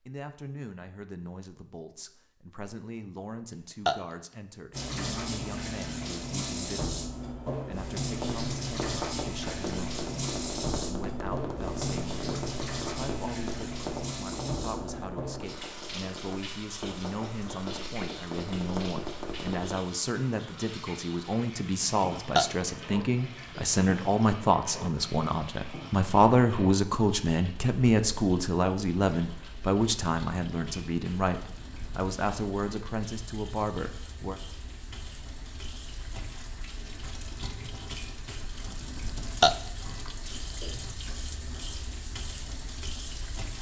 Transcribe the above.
In the afternoon, I heard the noise of the bolts, and presently Lawrence and 2 guards entered, behind a young man who was using this, and after taking off his handcuffs, they shut him in, and went out without saying a word. Despite all these difficulties, my only thought was how to escape, and as Boethius gave me no hints on this point, I read him no more, and as I was certain that the difficulty was only to be solved by stress of thinking, I centered all my thoughts on this one object. My father, who was a coachman, kept me at school till I was 11, by which time I had learned to read and write. I was afterwards apprenticed to a barber, where